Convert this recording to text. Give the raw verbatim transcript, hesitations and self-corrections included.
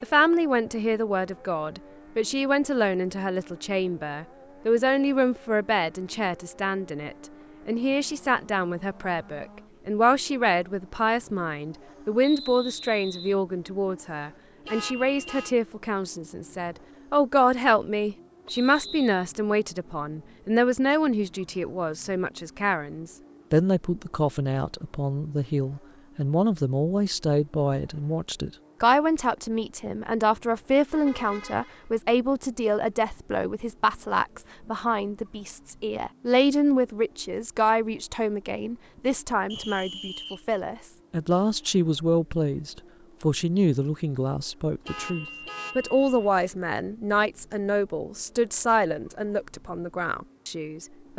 The family went to hear the word of God, but she went alone into her little chamber. There was only room for a bed and chair to stand in it, and here she sat down with her prayer book, and while she read with a pious mind, the wind bore the strains of the organ towards her, and she raised her tearful countenance and said, "Oh God, help me!" She must be nursed and waited upon, and there was no one whose duty it was so much as Karen's. Then they put the coffin out upon the hill, and one of them always stayed by it and watched it. Guy went out to meet him, and after a fearful encounter was able to deal a death blow with his battle-axe behind the beast's ear. Laden with riches, Guy reached home again, this time to marry the beautiful Phyllis. At last she was well pleased, for she knew the looking-glass spoke the truth. But all the wise men, knights and nobles, stood silent and looked upon the ground. Shoes.